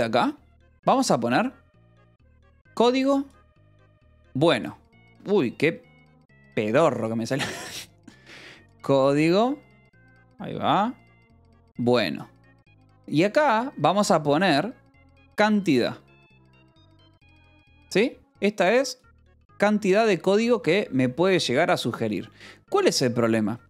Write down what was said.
acá. Vamos a poner código bueno. Uy, qué pedorro que me salió. Código. Ahí va. Bueno. Y acá vamos a poner cantidad. ¿Sí? Esta es cantidad de código que me puede llegar a sugerir. ¿Cuál es el problema?